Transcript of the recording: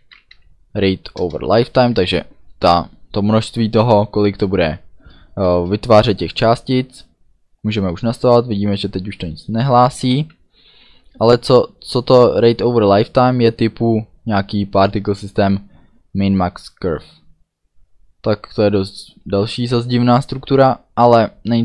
rate over lifetime, takže to množství toho, kolik to bude vytvářet těch částic, můžeme už nastavovat, vidíme, že teď už to nic nehlásí. Ale co to rate over lifetime je typu nějaký particle system min max curve. Tak to je dost další zase divná struktura, ale není